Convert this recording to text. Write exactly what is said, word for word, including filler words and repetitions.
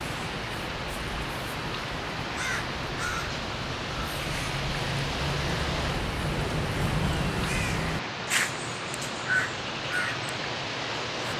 (no speech)